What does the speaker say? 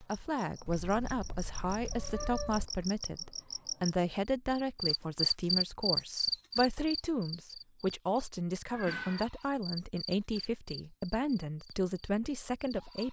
A flag was run up as high as the topmast permitted, and they headed directly for the steamer's course. By 3 tombs, which Austin discovered on that island in 1850, abandoned till the 22nd of April,